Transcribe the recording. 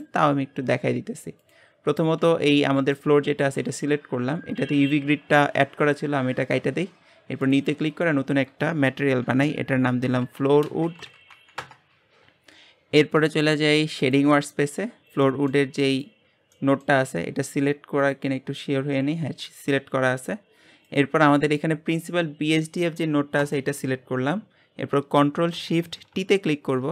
তাও আমি একটু দেখাই দিতেছি। প্রথমত এই আমাদের ফ্লোর যেটা আছে এটা সিলেক্ট করলাম, এটাতে ইউভি গ্রিডটা অ্যাড করা ছিল, আমি এটা কাইটা দিই। এরপর নিতে ক্লিক করে নতুন একটা ম্যাটেরিয়াল বানাই, এটার নাম দিলাম ফ্লোর উড। এরপরে চলে যাই শেডিং ওয়ার্কস্পেসে, ফ্লোর উডের যেই নোটটা আছে এটা সিলেক্ট করা কিনা একটু শিওর হয়ে নিই, হ্যাঁ সিলেক্ট করা আছে। এরপর আমাদের এখানে প্রিন্সিপাল বিএসডিএফ যে নোটটা আছে এটা সিলেক্ট করলাম। এরপর কন্ট্রোল শিফট টিতে ক্লিক করব,